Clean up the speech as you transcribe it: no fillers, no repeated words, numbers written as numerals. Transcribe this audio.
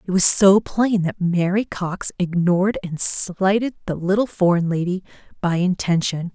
It was so plain that Mary Cox ignored and slighted the little foreign lady by intention.